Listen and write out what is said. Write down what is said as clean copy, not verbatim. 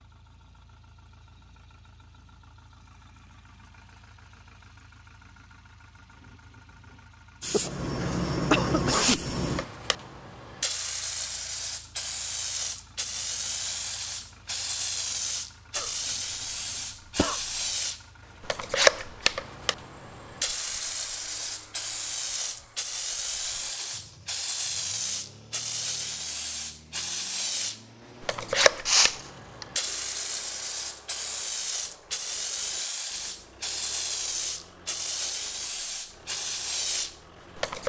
(no speech)